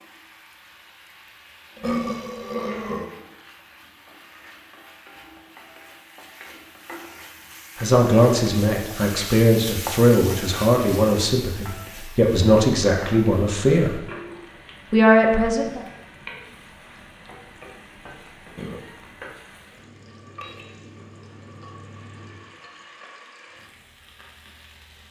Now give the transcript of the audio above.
As our glances met, I experienced a thrill which was hardly one of sympathy, yet was not exactly one of fear. We are at present